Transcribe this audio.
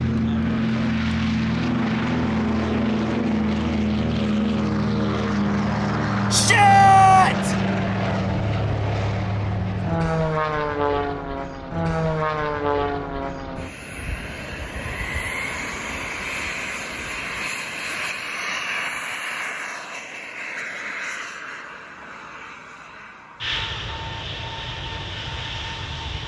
(no speech)